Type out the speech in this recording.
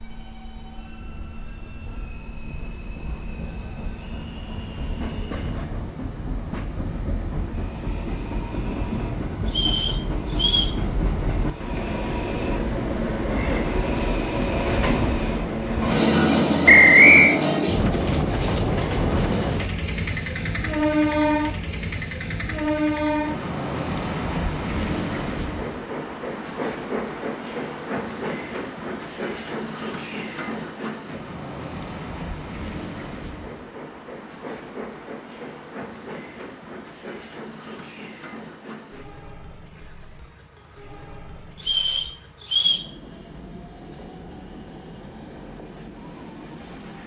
(no speech)